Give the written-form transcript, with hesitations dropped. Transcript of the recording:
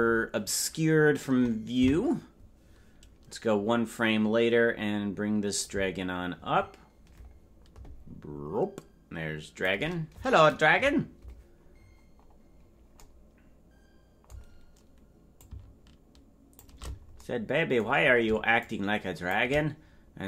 obscured from view. Let's go one frame later and bring this dragon on up. There's dragon. Hello, dragon. Said, baby, why are you acting like a dragon?